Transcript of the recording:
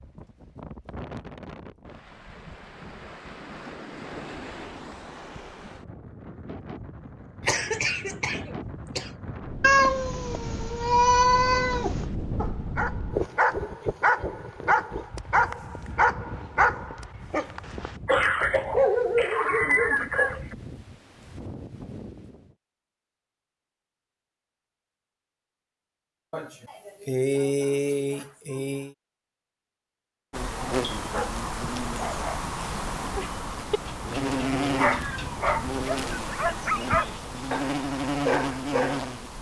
Hey, hey.